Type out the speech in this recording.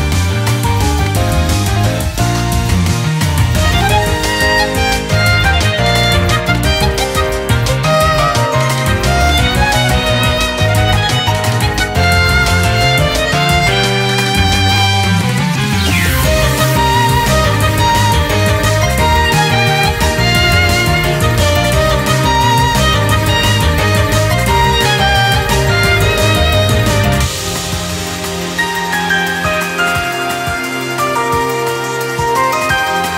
(no speech)